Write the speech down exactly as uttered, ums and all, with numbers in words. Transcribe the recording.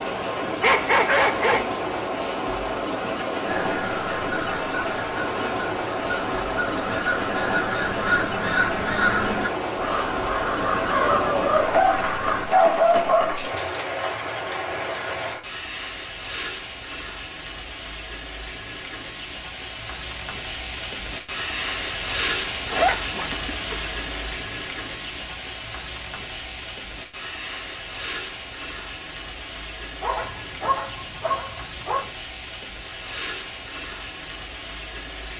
(no speech)